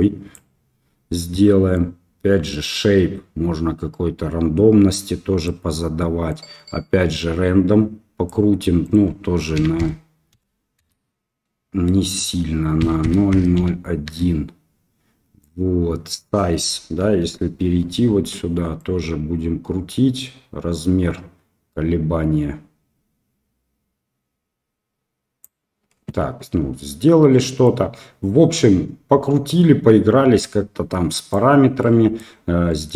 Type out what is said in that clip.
сделаем. Опять же, shape можно какой-то рандомности тоже позадавать. Опять же, random покрутим, ну, тоже на не сильно, на 0,01. Вот, size, да, если перейти вот сюда, тоже будем крутить размер колебания. Так, ну, сделали что-то. В общем, покрутили, поигрались как-то там с параметрами.